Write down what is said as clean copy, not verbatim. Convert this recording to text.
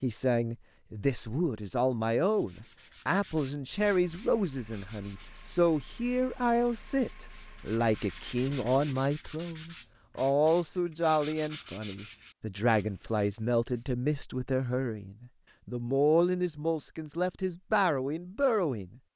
He sang, "This wood is all my own, apples and cherries, roses and honey, so here I'll sit, like a king on my throne, all so jolly and funny." The dragon flies melted to mist with their hurrying. The mole in his moleskins left his burrowing.